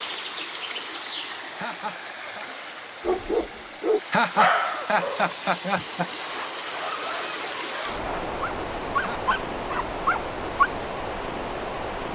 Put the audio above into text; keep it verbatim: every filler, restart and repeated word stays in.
(no speech)